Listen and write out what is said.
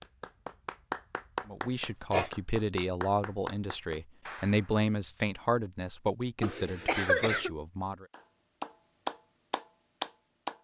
what we should call cupidity a laudable industry, and they blame as faint-heartedness what we consider to be the virtue of moderate.